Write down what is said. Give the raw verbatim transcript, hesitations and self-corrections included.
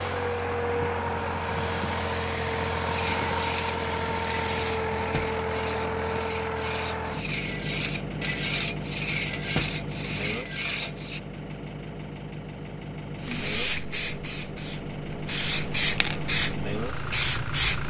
Nail it. Nail it.